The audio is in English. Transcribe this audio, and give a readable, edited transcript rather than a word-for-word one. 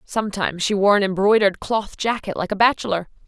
Sometimes she wore an embroidered cloth jacket like a bachelor.